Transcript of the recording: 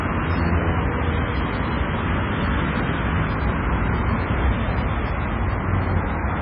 (no speech)